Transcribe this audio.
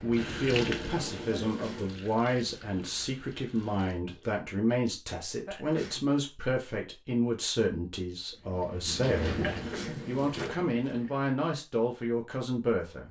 we feel the pacifism of the wise and secretive mind that remains tacit when its most perfect inward certainties are assailed. You are to come in and buy a nice doll for your cousin Bertha.